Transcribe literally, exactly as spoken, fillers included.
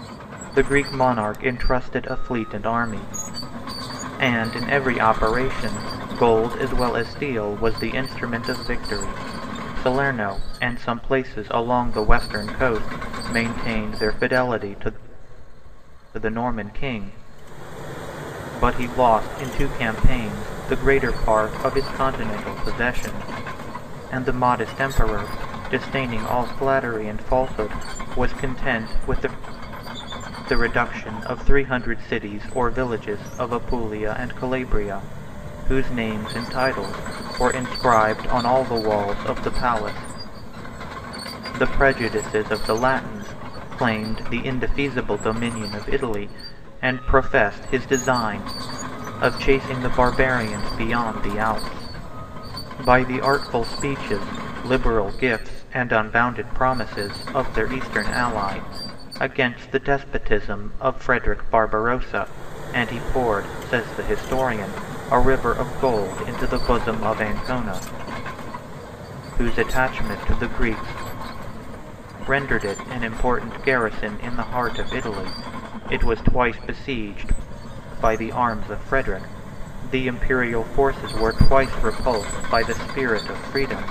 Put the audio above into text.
The Greek monarch entrusted a fleet and army, and in every operation, gold as well as steel was the instrument of victory. Salerno and some places along the western coast maintained their fidelity to the Norman king, but he lost in two campaigns the greater part of his continental possessions, and the modest emperor, disdaining all flattery and falsehood, was content with the, the reduction of three hundred cities or villages of Apulia and Calabria, whose names and titles were inscribed on all the walls of the palace. The prejudices of the Latins claimed the indefeasible dominion of Italy, and professed his design of chasing the barbarians beyond the Alps. By the artful speeches, liberal gifts, and unbounded promises of their eastern ally against the despotism of Frederick Barbarossa, and he poured, says the historian, a river of gold into the bosom of Ancona, whose attachment to the Greeks rendered it an important garrison in the heart of Italy. It was twice besieged by the arms of Frederick. The imperial forces were twice repulsed by the spirit of freedom.